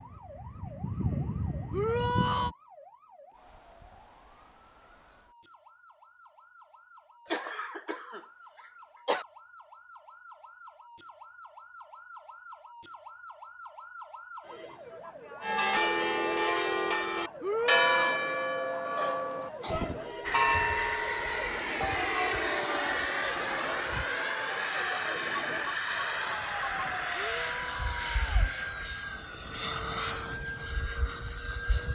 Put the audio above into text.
(no speech)